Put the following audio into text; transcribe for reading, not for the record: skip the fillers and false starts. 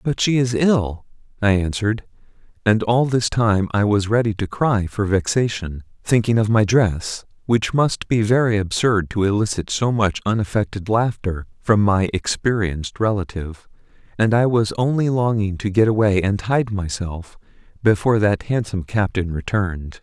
"But she is ill," I answered, and all this time I was ready to cry for vexation, thinking of my dress, which must be very absurd to elicit so much unaffected laughter from my experienced relative, and I was only longing to get away and hide myself before that handsome captain returned.